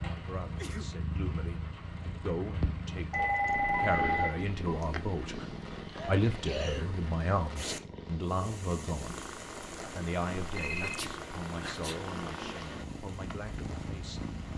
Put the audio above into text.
Brother said gloomily, "Go and carry her into our boat." I lifted her in my arms, and love were gone, and the eye of day on my sorrow and my shame, on my blackened face,